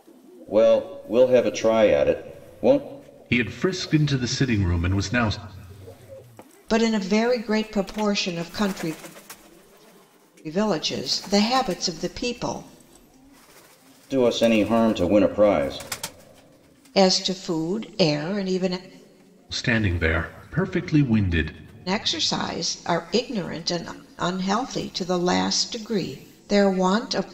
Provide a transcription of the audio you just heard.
Well, we'll have a try at it, won't... He had frisked into the sitting room and was now... But in a very great proportion of country villages, the habits of the people... do us any harm to win a prize. As to food, air, and even... standing there, perfectly winded. Exercise are ignorant and unhealthy to the last degree. Their want of